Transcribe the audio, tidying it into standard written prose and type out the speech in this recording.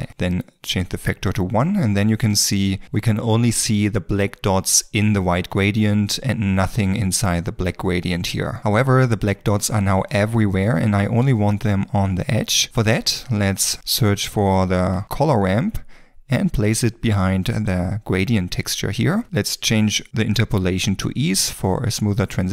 Then change the factor to 1, and then you can see we can only see the black dots in the white gradient and nothing inside the black gradient here. However, the black dots are now everywhere and I only want them on the edge. For that, let's search for the color ramp and place it behind the gradient texture here. Let's change the interpolation to ease for a smoother transition.